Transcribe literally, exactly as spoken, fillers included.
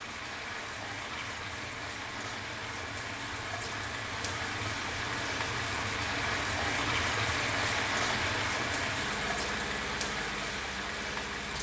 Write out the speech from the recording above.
(no speech)